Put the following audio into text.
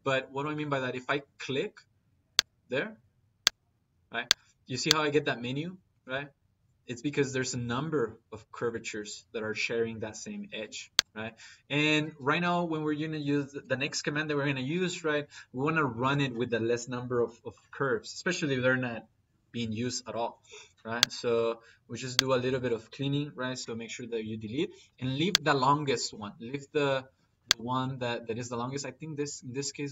But what do I mean by that? If I click there, right, you see how I get that menu, right? It's because there's a number of curvatures that are sharing that same edge, right? And right now, when we're going to use the next command that we're going to use, right, we want to run it with the less number of curves, especially if they're not being used at all, right? So we just do a little bit of cleaning, right? So make sure that you delete and leave the longest one, leave the one that is the longest. I think in this case